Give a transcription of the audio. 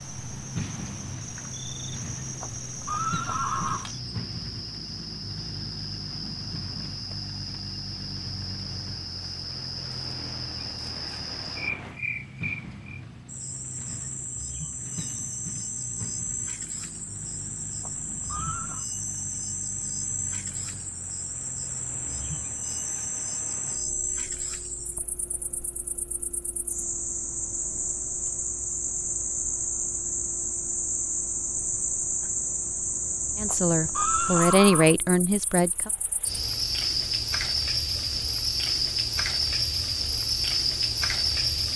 Chancellor, or at any rate earn his bread cup.